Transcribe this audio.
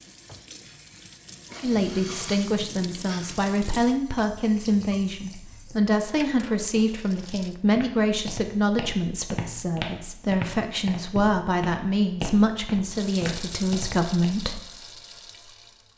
They lately distinguished themselves by repelling Perkin's invasion, and as they had received from the king many gracious acknowledgments for this service, their affections were by that means much conciliated to his government.